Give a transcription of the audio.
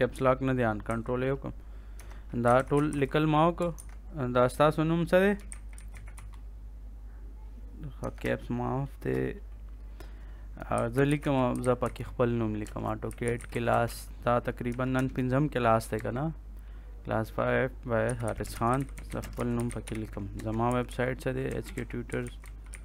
caps lock न ध्यान control ए हुकम दा टूल लिकल माउक दास्ता सुनुम सदे कैप्स माफ ते ज लिखम ज पकी खपल नोम लिखम ऑटोकेड क्लास दा तकरीबन नन पिंजम क्लास थे कना क्लास 5 बाय हारिस खान खपल नोम पकी लिखम जमा वेबसाइट से दे HK ट्यूटर्स